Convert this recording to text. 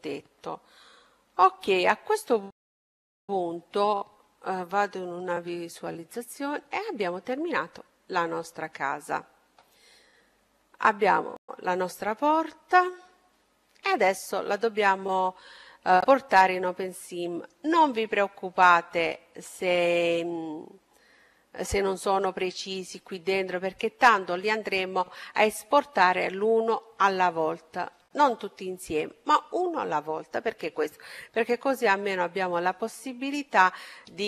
tetto. Ok, a questo punto vado in una visualizzazione e abbiamo terminato la nostra casa. Abbiamo la nostra porta e adesso la dobbiamo portare in OpenSim. Non vi preoccupate se non sono precisi qui dentro, perché tanto li andremo a esportare l'uno alla volta, non tutti insieme ma uno alla volta. Perché questo? Perché così almeno abbiamo la possibilità di